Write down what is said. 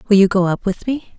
Will you go up with me?